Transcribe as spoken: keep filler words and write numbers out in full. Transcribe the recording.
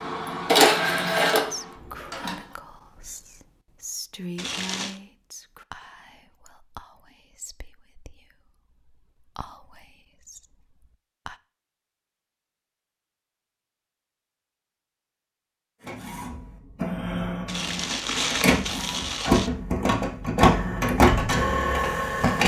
Chronicles, Streetlight. I will always be with you. Always. I...